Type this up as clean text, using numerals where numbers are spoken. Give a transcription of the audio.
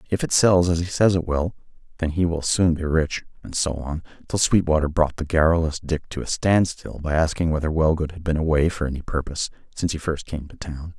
If it sells as he says it will, then he will soon be rich, and so on, till Sweetwater brought the garrulous Dick to a standstill by asking whether Wellgood had been away for any purpose since he first came to town.